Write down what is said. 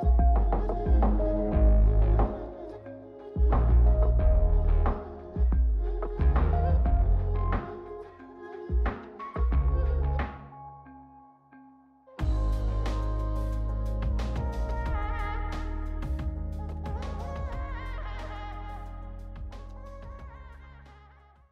(no speech)